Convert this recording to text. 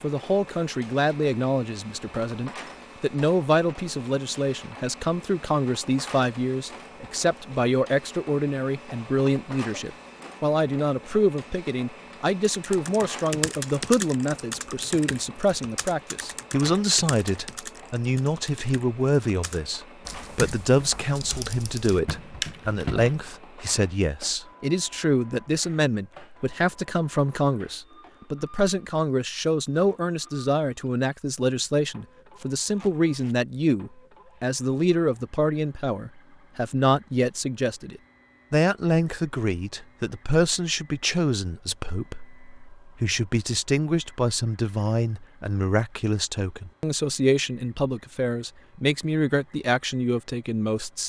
For the whole country gladly acknowledges, Mr. President, that no vital piece of legislation has come through Congress these 5 years except by your extraordinary and brilliant leadership. While I do not approve of picketing, I disapprove more strongly of the hoodlum methods pursued in suppressing the practice. He was undecided and knew not if he were worthy of this, but the doves counselled him to do it, and at length he said yes. It is true that this amendment would have to come from Congress, but the present Congress shows no earnest desire to enact this legislation for the simple reason that you, as the leader of the party in power, have not yet suggested it. They at length agreed that the person should be chosen as Pope, who should be distinguished by some divine and miraculous token. Association in public affairs makes me regret the action you have taken most